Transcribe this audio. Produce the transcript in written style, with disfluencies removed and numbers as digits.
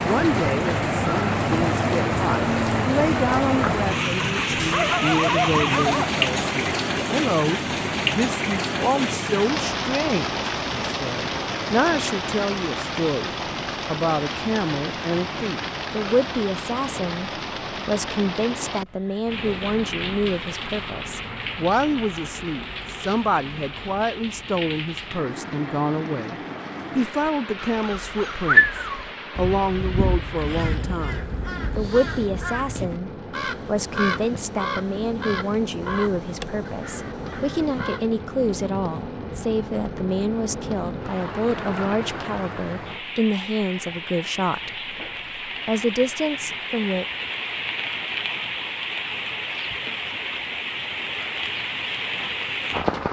One day, as the sun began to get hot, he lay down on the grass under a tree near the roadway and fell asleep. "Hello, this is all so strange," he said. "Now I shall tell you a story about a camel and a thief." The would-be assassin was convinced that the man who warned you knew of his purpose. While he was asleep, somebody had quietly stolen his purse and gone away. He followed the camel's footprints along the road for a long time. The would-be assassin was convinced that the man who warned you knew of his purpose. We cannot get any clues at all, save that the man was killed by a bullet of large caliber in the hands of a good shot. As the distance from which